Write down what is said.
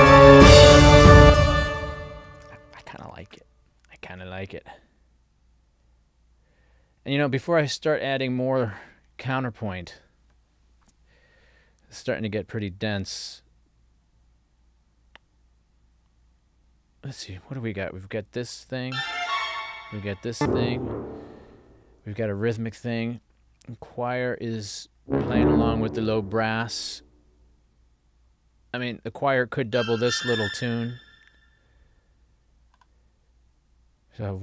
I kind of like it. I kind of like it. And you know, before I start adding more counterpoint, it's starting to get pretty dense. Let's see, what do we got? We've got this thing. We've got this thing. We've got a rhythmic thing. And choir is playing along with the low brass. I mean, the choir could double this little tune. So